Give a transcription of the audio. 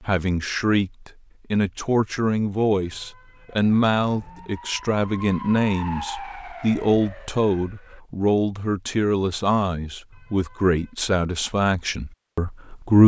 having shrieked in a torturing voice and mouthed extravagant names, the old toad rolled her tearless eyes with great satisfaction. Grew